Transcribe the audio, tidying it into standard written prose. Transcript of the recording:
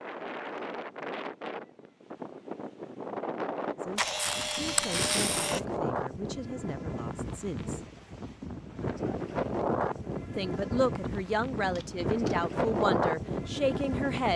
He placed in public favor which it has never lost since. Thing but look at her young relative in doubtful wonder, shaking her head.